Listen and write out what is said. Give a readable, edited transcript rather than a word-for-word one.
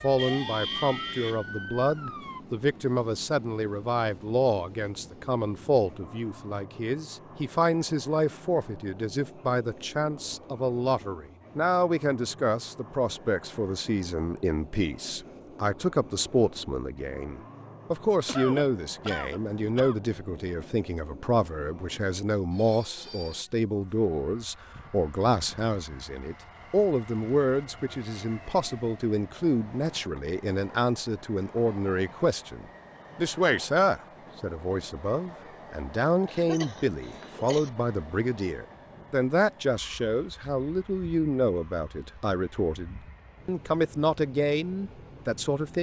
fallen by prompture of the blood, the victim of a suddenly revived law against the common fault of youth like his, he finds his life forfeited as if by the chance of a lottery. Now we can discuss the prospects for the season in peace. I took up the Sportsman again. Of course you know this game, and you know the difficulty of thinking of a proverb which has no moss or stable doors or glass houses in it, all of them words which it is impossible to include naturally in an answer to an ordinary question. "This way, sir," said a voice above, and down came Billy, followed by the Brigadier. "Then that just shows how little you know about it," I retorted. "Cometh not again, that sort of thing."